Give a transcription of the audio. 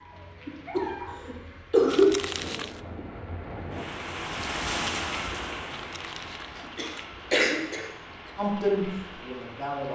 Compton, you know, down in